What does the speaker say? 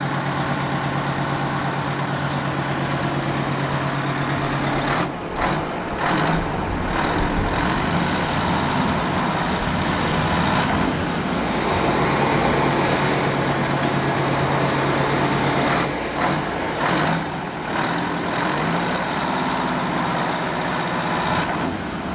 (no speech)